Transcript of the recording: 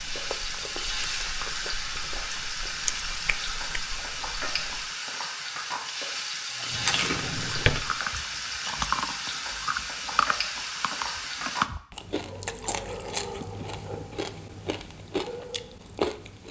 (no speech)